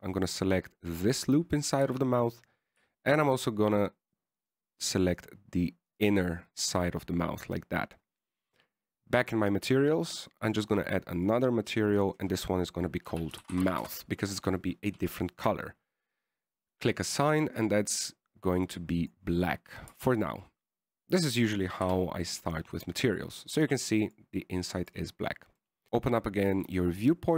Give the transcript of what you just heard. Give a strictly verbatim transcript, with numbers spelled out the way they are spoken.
I'm going to select this loop inside of the mouth, and I'm also going to select the inner side of the mouth like that. Back in my materials, I'm just going to add another material, and this one is going to be called mouth because it's going to be a different color. Click assign, and that's going to be black for now. This is usually how I start with materials. So you can see the inside is black. Open up again your viewport